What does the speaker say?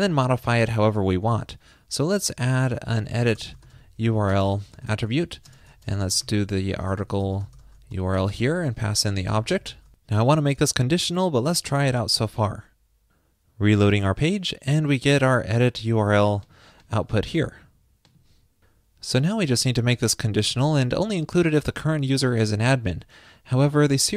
then modify it however we want. So let's add an edit URL attribute, and let's do the article URL here and pass in the object. Now I want to make this conditional, but let's try it out so far. Reloading our page, and we get our edit URL output here. So now we just need to make this conditional and only include it if the current user is an admin. However, the